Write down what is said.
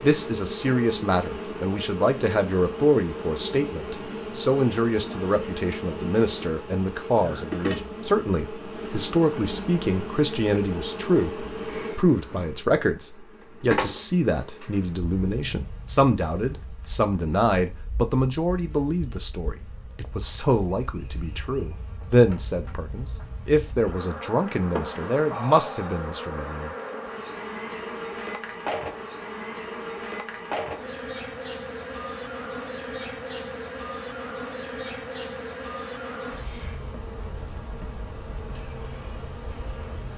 This is a serious matter, and we should like to have your authority for a statement, so injurious to the reputation of the minister and the cause of religion. Certainly, historically speaking, Christianity was true, proved by its records. Yet to see that needed illumination. Some doubted, some denied, but the majority believed the story. It was so likely to be true. Then, said Perkins, if there was a drunken minister there, it must have been Mr. Manley.